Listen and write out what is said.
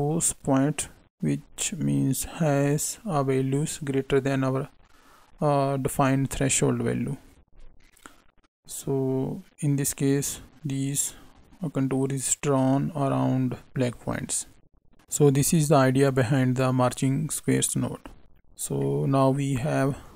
close point, which means has a values greater than our defined threshold value. So in this case, these contour is drawn around black points. So this is the idea behind the marching squares node. So now we have